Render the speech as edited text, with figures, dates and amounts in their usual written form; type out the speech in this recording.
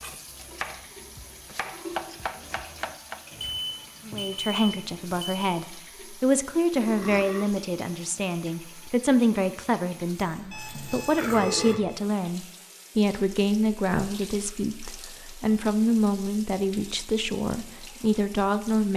Waved her handkerchief above her head. It was clear to her very limited understanding that something very clever had been done, but what it was she had yet to learn. He had regained the ground with his feet, and from the moment that he reached the shore, neither dog nor